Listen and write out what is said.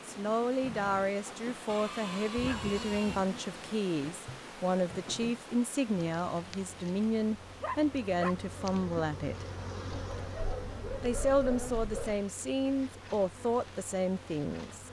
Slowly Darius drew forth a heavy, glittering bunch of keys, one of the chief insignia of his dominion, and began to fumble at it. They seldom saw the same scenes or thought the same things.